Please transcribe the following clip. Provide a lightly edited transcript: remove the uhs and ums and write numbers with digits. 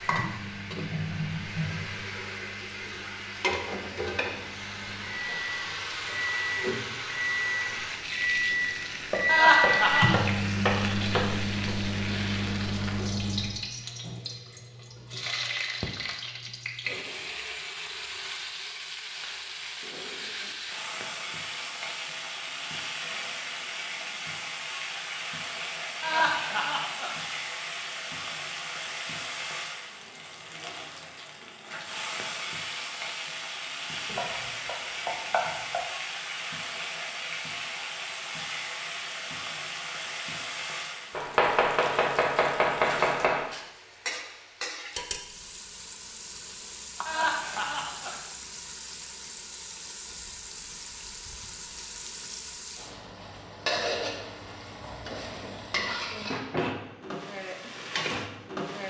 (no speech)